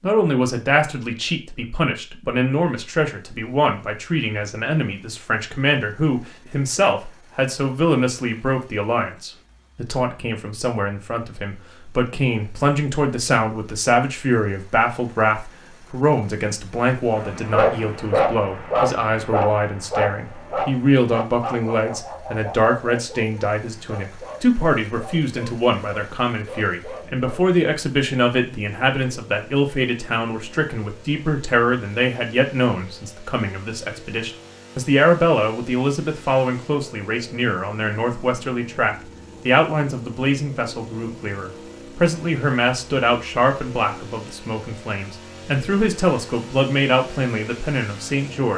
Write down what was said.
Not only was a dastardly cheat to be punished, but an enormous treasure to be won by treating as an enemy this French commander who, himself, had so villainously broke the alliance. The taunt came from somewhere in front of him, but Kane, plunging toward the sound with the savage fury of baffled wrath, roamed against a blank wall that did not yield to his blow. His eyes were wide and staring. He reeled on buckling legs, and a dark red stain dyed his tunic. Two parties were fused into one by their common fury, and before the exhibition of it, the inhabitants of that ill-fated town were stricken with deeper terror than they had yet known since the coming of this expedition. As the Arabella, with the Elizabeth following closely, raced nearer on their northwesterly track, the outlines of the blazing vessel grew clearer. Presently her mast stood out sharp and black above the smoke and flames, and through his telescope Blood made out plainly the pennon of St. George